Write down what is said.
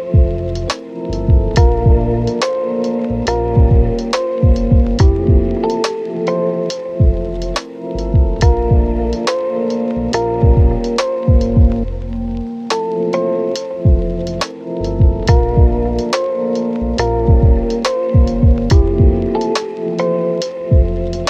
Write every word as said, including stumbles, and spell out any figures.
(no speech)